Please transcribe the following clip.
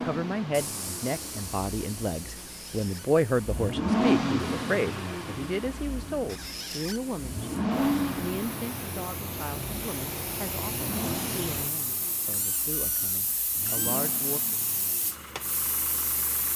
cover my head, neck, and body and legs. When the boy heard the horse speak, he was afraid, but he did as he was told. Being a woman, she thought, the instinct of dog and child and woman has often been seen in men. So the two are coming. A large wolf